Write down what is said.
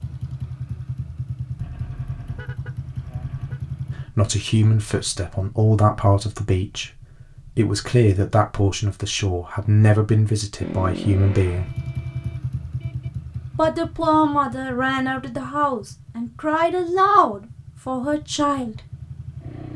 Not a human footstep on all that part of the beach. It was clear that that portion of the shore had never been visited by a human being. But the poor mother ran out of the house and cried aloud for her child.